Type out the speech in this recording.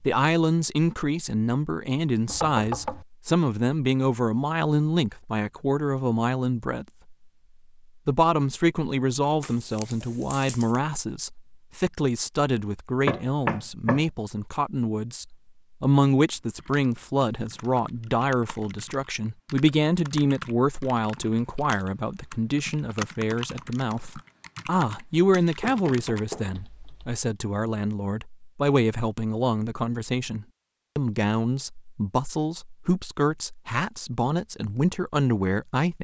The islands increase in number and in size, some of them being over a mile in length by a quarter of a mile in breadth. The bottoms frequently resolve themselves into wide morasses, thickly studded with great elms, maples, and cottonwoods, among which the spring flood has wrought direful destruction. We began to deem it worth while to inquire about the condition of affairs at the mouth. "Ah, you were in the cavalry service, then?" I said to our landlord, by way of helping along the conversation. Gowns, bustles, hoop skirts, hats, bonnets, and winter underwear, I